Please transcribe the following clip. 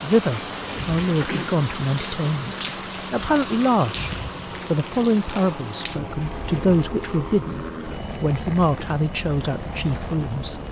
Thither our Lord had gone to an entertainment, apparently large, for the following parable is spoken to those which were bidden, when he marked how they chose out the chief rooms.